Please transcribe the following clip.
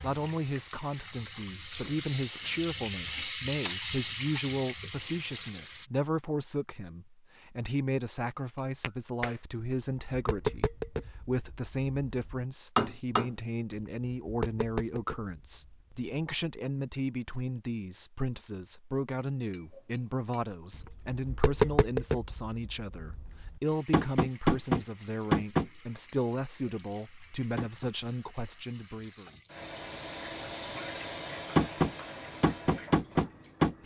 Not only his constancy, but even his cheerfulness, nay, his usual facetiousness, never forsook him, and he made a sacrifice of his life to his integrity, with the same indifference that he maintained in any ordinary occurrence. The ancient enmity between these princes broke out anew, in bravadoes, and in personal insults on each other, ill becoming persons of their rank, and still less suitable to men of such unquestioned bravery.